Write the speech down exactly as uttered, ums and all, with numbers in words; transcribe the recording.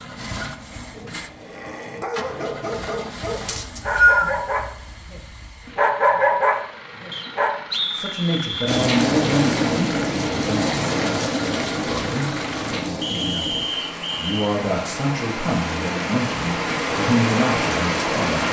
Such a native that I never understood. You are that Sancho Panza of monkey to whom the laughter is fun.